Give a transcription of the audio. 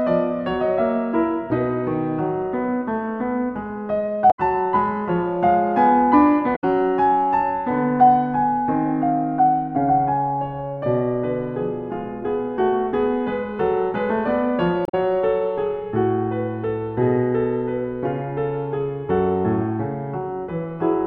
(no speech)